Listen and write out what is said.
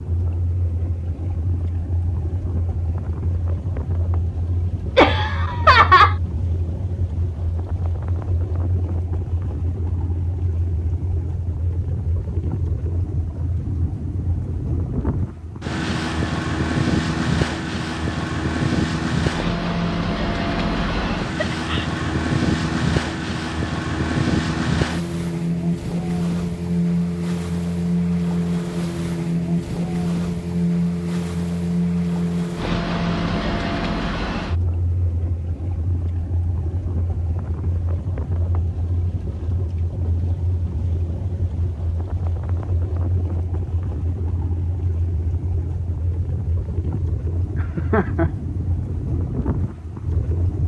Ha ha.